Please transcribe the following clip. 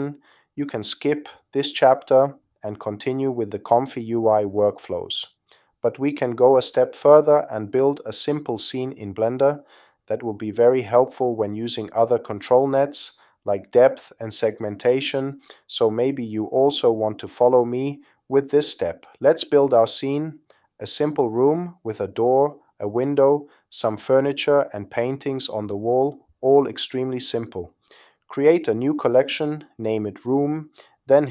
you can skip this chapter and continue with the Comfy UI workflows. But we can go a step further and build a simple scene in Blender that will be very helpful when using other control nets like depth and segmentation. So maybe you also want to follow me with this step. Let's build our scene, a simple room with a door, a window, some furniture and paintings on the wall, all extremely simple. Create a new collection, name it Room, then